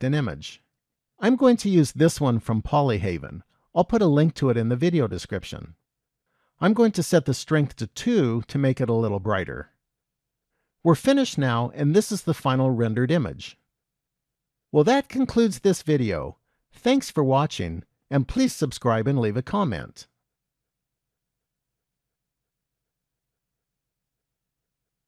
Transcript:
select an image. I'm going to use this one from Polyhaven. I'll put a link to it in the video description. I'm going to set the strength to 2 to make it a little brighter. We're finished now, and this is the final rendered image. Well, that concludes this video. Thanks for watching, and please subscribe and leave a comment.